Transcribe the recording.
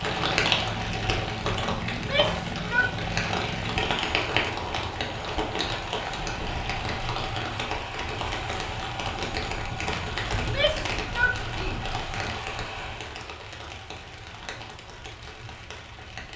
(no speech)